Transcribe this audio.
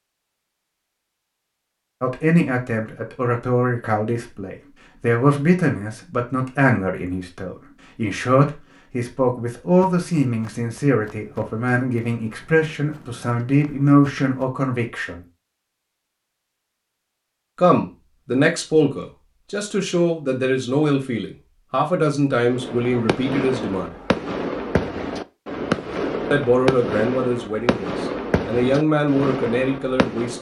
Without any attempt at oratorical display. There was bitterness, but not anger in his tone. In short, he spoke with all the seeming sincerity of a man giving expression to some deep emotion or conviction. Come, the next polka, just to show that there is no ill feeling. 6 times William repeated his demand. I borrowed a grandmother's wedding dress, and a young man wore a canary-colored waistcoat.